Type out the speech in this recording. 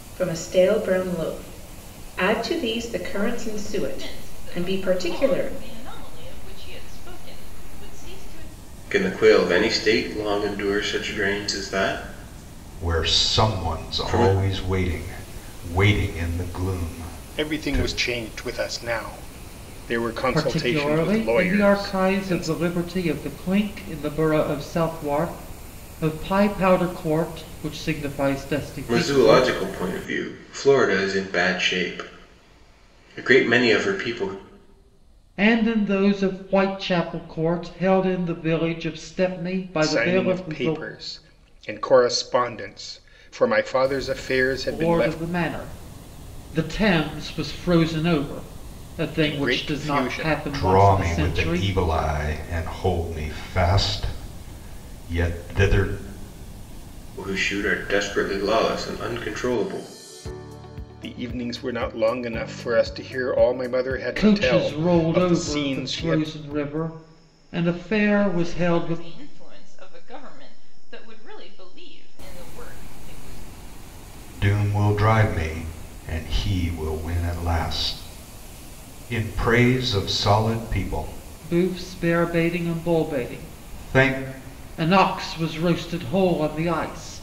from a stale brown loaf. Add to these the currants and suet, and be particular. Can the quail of any state long endure such drains as that? Where someone's always waiting in the gloom. Everything was changed with us now. There were consultations with lawyers. In the archives of the Liberty of the Clink in the borough of Southwark, of Pie Powder Court, which signifies dusty. From a zoological point of view, Florida is in bad shape. A great many of her people. And in those of Whitechapel Court, held in the village of Stepney by the bailiff of papers and correspondence, for my father's affairs had been left of the manor. The Thames was frozen over, a thing which does not happen once in a century. Draw me with the evil eye and hold me fast, yet thither. Who shoot are desperately lawless and uncontrollable. The evenings were not long enough for us to hear all my mother had to tell. Coaches rolled over the frozen river, and a fair was held with the influence of a government that would really believe in the work. Doom will drive me, and he will win at last. In praise of solid people. Booths, bear baiting, and bull baiting. An ox was roasted whole on the ice.